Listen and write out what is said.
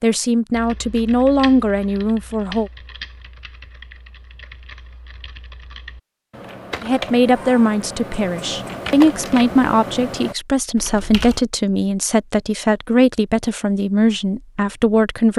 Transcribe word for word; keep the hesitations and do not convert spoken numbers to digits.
There seemed now to be no longer any room for hope. They had made up their minds to perish. Having explained my object, he expressed himself indebted to me and said that he felt greatly better from the immersion, afterward conversing